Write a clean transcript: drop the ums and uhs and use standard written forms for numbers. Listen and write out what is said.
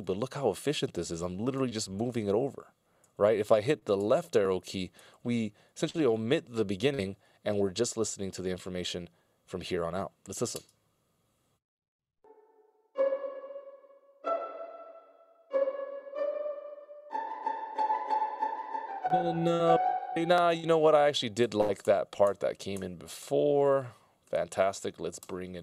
but look how efficient this is. I'm literally just moving it over, right? If I hit the left arrow key, we essentially omit the beginning and we're just listening to the information from here on out. Let's listen. Nah, you know what? I actually did like that part that came in before. Fantastic. Let's bring it